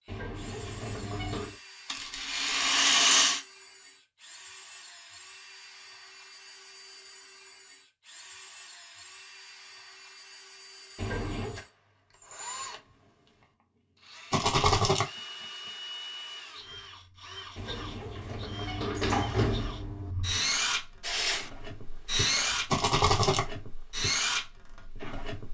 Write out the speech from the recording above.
(no speech)